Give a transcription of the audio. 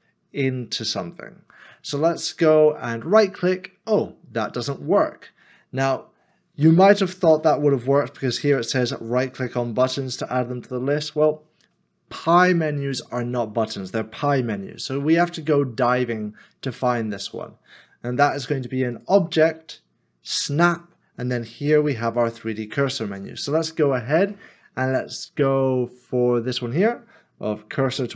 into something. So let's go and right click. Oh, that doesn't work. Now, you might have thought that would have worked because here it says right click on buttons to add them to the list. Well, pie menus are not buttons, they're pie menus. So we have to go diving to find this one. And that is going to be an object, snap, and then here we have our 3D cursor menu. So let's go ahead and let's go for this one here of cursor to